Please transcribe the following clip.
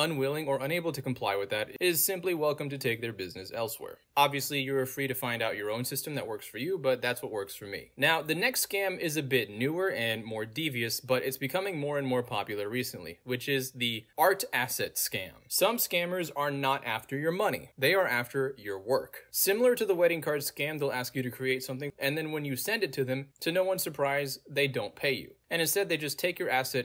unwilling or unable to comply with that is simply welcome to take their business elsewhere. Obviously, you're free to find out your own system that works for you, but that's what works for me. Now, the next scam is a bit newer and more devious, but it's becoming more and more popular recently, which is the art asset scam. Some scammers are not after your money. They are after your work. Similar to the wedding card scam, they'll ask you to create something, and then when you send it to them, to no one's surprise, they don't pay you. And instead, they just take your asset